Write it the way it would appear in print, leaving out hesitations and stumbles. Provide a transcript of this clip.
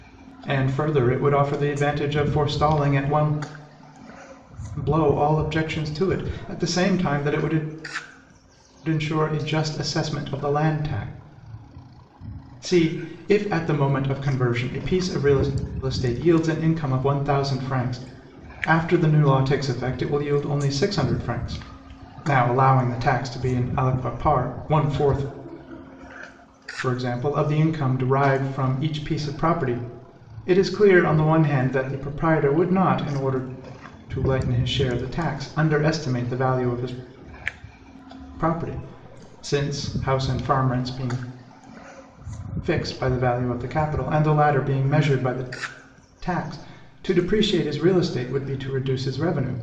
And further, it would offer the advantage of forestalling at one blow all objections to it, at the same time that it would ensure a just assessment of the land tax. See, if at the moment of conversion a piece of real estate yields an income of 1,000 francs, after the new law takes effect it will yield only 600 francs. Now, allowing the tax to be in aliquot par, 1/4, for example, of the income derived from each piece of property, it is clear on the one hand that the proprietor would not, in order to lighten his share of the tax, underestimate the value of his property, since house and farm rents being fixed by the value of the capital, and the latter being measured by the tax, to depreciate his real estate would be to reduce his revenue.